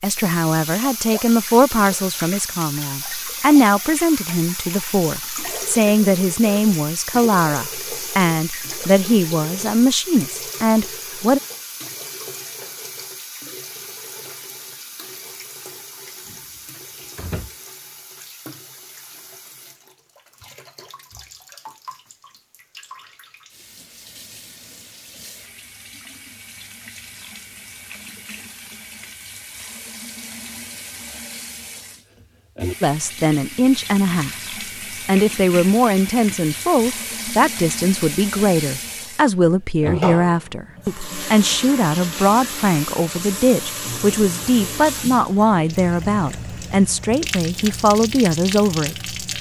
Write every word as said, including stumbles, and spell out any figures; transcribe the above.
Estra, however, had taken the four parcels from his comrade, and now presented him to the fourth, saying that his name was Kalara, and that he was a machinist, and what... less than an inch and a half, and if they were more intense and full, that distance would be greater, as will appear hereafter, and shoot out a broad plank over the ditch, which was deep but not wide thereabout, and straightway he followed the others over it,